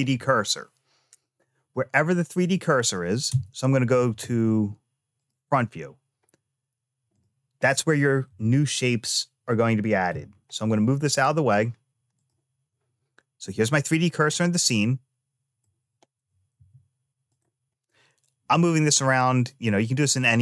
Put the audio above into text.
3D cursor. Wherever the 3D cursor is, so I'm going to go to front view. That's where your new shapes are going to be added. So I'm going to move this out of the way. So here's my 3D cursor in the scene. I'm moving this around. You know, you can do this in any